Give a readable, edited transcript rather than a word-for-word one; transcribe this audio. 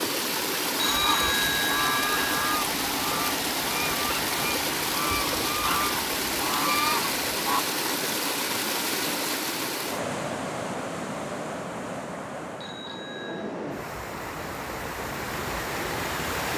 (no speech)